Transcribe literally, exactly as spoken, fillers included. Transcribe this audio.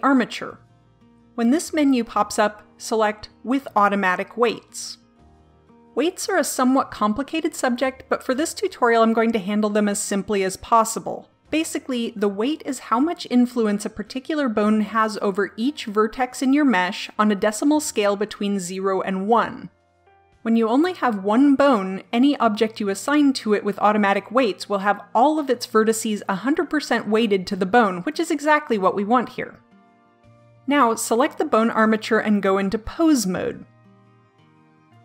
Armature. When this menu pops up, select With Automatic Weights. Weights are a somewhat complicated subject, but for this tutorial I'm going to handle them as simply as possible. Basically, the weight is how much influence a particular bone has over each vertex in your mesh on a decimal scale between zero and one. When you only have one bone, any object you assign to it with automatic weights will have all of its vertices one hundred percent weighted to the bone, which is exactly what we want here. Now, select the bone armature and go into Pose mode.